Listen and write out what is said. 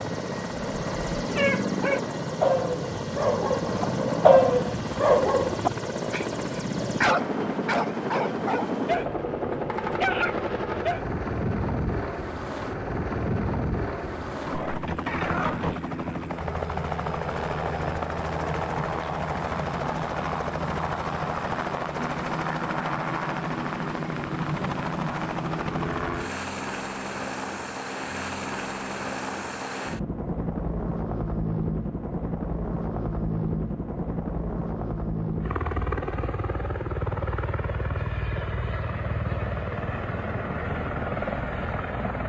(no speech)